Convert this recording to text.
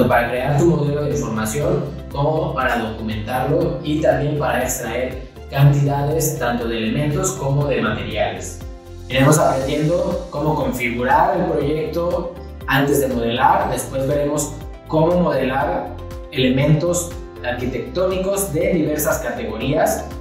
para crear tu modelo de información como para documentarlo y también para extraer cantidades tanto de elementos como de materiales. Iremos aprendiendo cómo configurar el proyecto antes de modelar, después veremos cómo modelar elementos arquitectónicos de diversas categorías